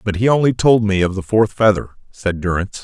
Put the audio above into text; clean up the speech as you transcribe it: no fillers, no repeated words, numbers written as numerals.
But he only told me of the 4th feather, said Durrance.